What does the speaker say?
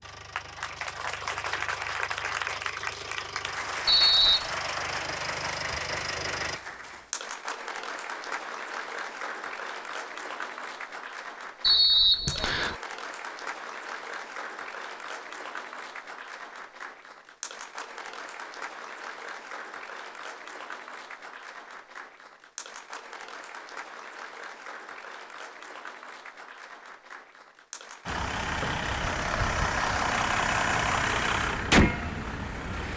(no speech)